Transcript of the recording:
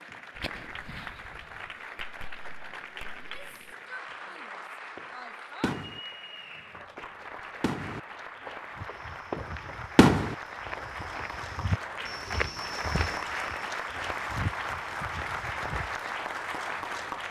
(no speech)